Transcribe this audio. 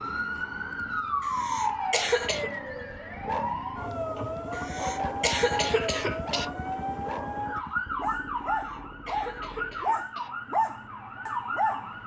(no speech)